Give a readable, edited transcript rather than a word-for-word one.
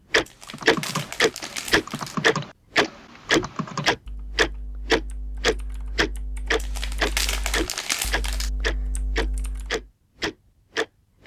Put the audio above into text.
(no speech)